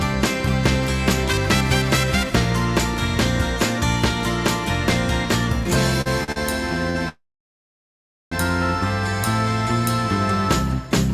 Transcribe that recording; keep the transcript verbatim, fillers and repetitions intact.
(no speech)